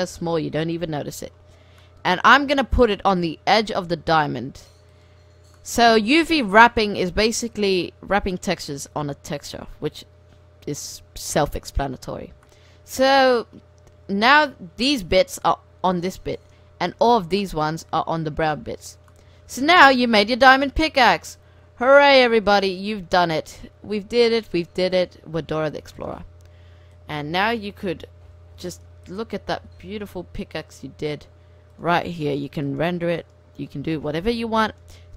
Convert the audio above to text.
small you don't even notice it. And I'm gonna put it on the edge of the diamond. So UV wrapping is basically wrapping textures on a texture, which is self-explanatory. So now these bits are on this bit, and all of these ones are on the brown bits. So now you made your diamond pickaxe. Hooray everybody, you've done it. We did it. We're Dora the Explorer. And now you could just look at that beautiful pickaxe you did right here. You can render it, you can do whatever you want.